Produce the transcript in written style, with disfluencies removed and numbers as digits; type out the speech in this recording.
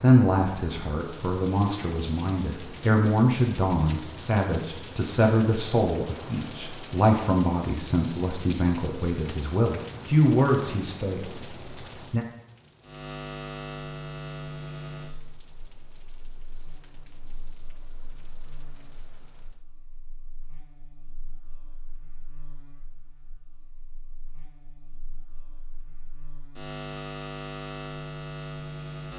then laughed his heart, for the monster was minded, ere morn should dawn, savage, to sever the soul of each, life from body, since lusty banquet waited his will. Few words he spake.